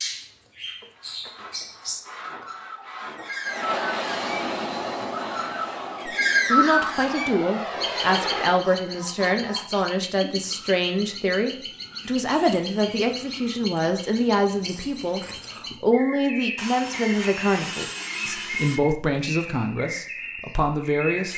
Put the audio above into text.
"Do we not fight a duel?" asked Albert in his turn, astonished at this strange theory. It was evident that the execution was, in the eyes of the people, only the commencement of the carnival. In both branches of Congress, upon the various